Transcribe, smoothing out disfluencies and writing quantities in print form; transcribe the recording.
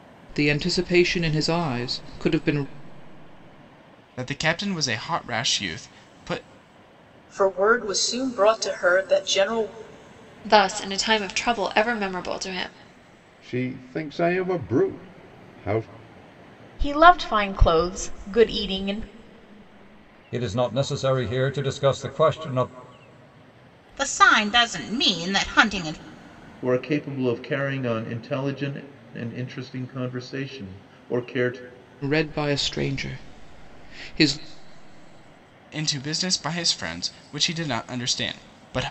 The anticipation in his eyes could have been that the captain was a hot, rash youth, for word was soon brought to her that General... Thus, in a time of trouble ever memorable to him. She thinks I am a brute. How... He loved fine clothes, good eating, and... It is not necessary here to discuss the question of... The sign doesn't mean that hunting and... who are capable of carrying on intelligent and interesting conversation, or care to... Read by a stranger. His... into business by his friends, which he did not understand.